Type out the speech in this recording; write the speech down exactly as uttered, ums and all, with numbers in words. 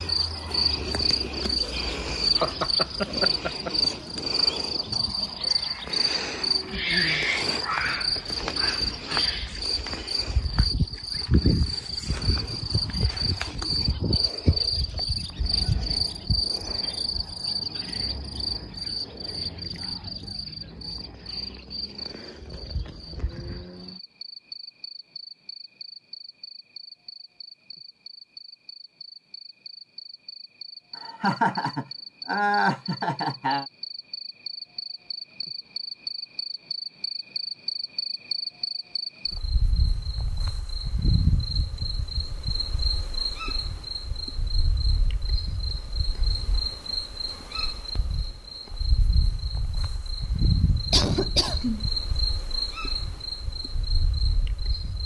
(no speech)